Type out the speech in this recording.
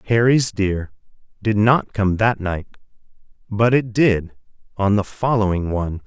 Harry's deer did not come that night, but it did on the following one.